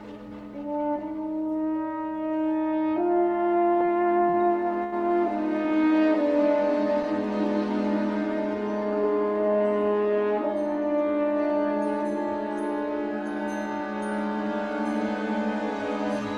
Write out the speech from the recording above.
(no speech)